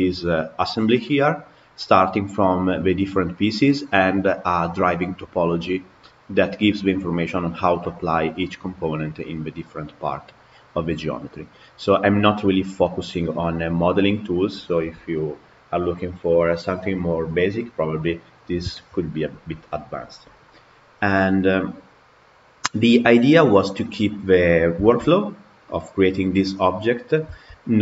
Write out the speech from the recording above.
this assembly here, starting from the different pieces and a driving topology that gives the information on how to apply each component in the different part of the geometry. So I'm not really focusing on modeling tools, so if you are looking for something more basic, probably this could be a bit advanced. And the idea was to keep the workflow of creating this object